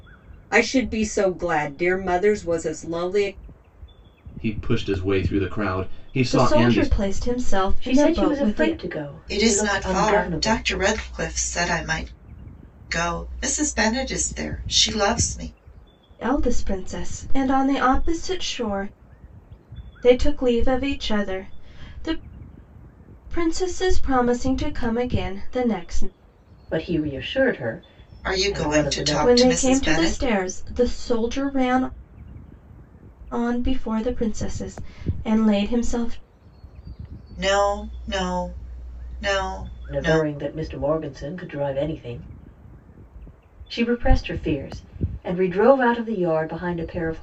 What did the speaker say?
I should be so glad dear mother's was as lovely. He pushed his way through the crowd. He saw Andy. The soldier placed himself in a boat. She said she was afraid to go. It is not far. Dr. Redcliffe said I might go. Mrs. Bennet is there. She loves me. Eldest princess. And on the opposite shore, they took leave of each other, the princesses promising to come again the next night. But he reassured her. Are you going to talk to Mrs. Bennet? When they came to the stairs, the soldier ran on before the princesses and laid himself. No. Knowing that Mr. Morganson could drive anything, she repressed her fears and we drove out of the yard behind a pair of